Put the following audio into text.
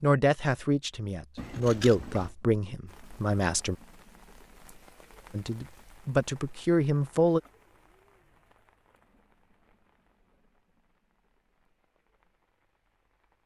Nor death hath reached him yet, nor guilt doth bring him, my master, but to procure him full